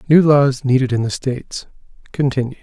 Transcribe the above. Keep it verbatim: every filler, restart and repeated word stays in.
New laws needed in the states. Continue.